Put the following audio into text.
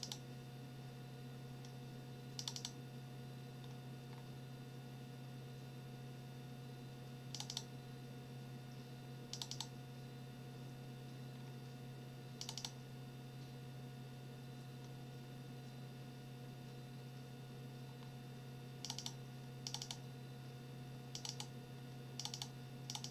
(no speech)